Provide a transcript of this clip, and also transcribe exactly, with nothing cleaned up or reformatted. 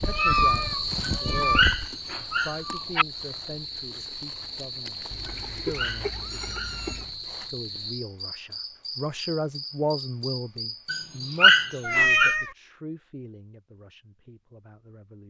Petrograd, fighting for a century to keep government. Still an Still is real Russia. Russia as it was and will be. In Moscow, we will get the true feeling of the Russian people about the revolution.